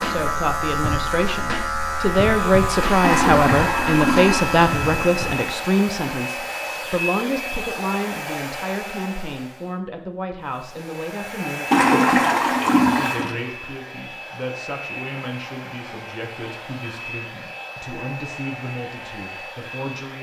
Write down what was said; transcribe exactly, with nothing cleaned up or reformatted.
So thought the administration. To their great surprise, however, in the face of that reckless and extreme sentence, the longest picket line of the entire campaign formed at the White House in the late afternoon. It is a great pity that such women should be subjected to this treatment. To undeceive the multitude, the forgery